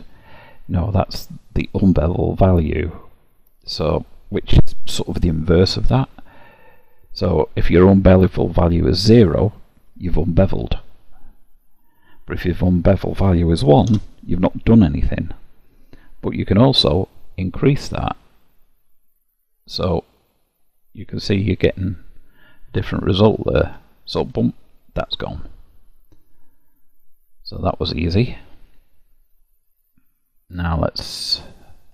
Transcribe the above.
No, that's the unbevel value. So, which is sort of the inverse of that. So if your unbevel value is 0, you've unbeveled. But if your unbevel value is 1, you've not done anything. But you can also increase that. So you can see you're getting a different result there. So boom, that's gone. So that was easy. Now let's